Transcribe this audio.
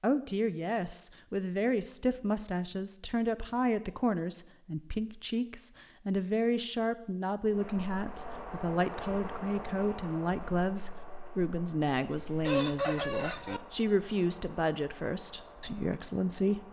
Oh dear, yes, with very stiff mustaches turned up high at the corners, and pink cheeks, and a very sharp, knobbly-looking hat, with a light-colored gray coat and light gloves. Reuben's nag was lame as usual. She refused to budge at first. Your Excellency,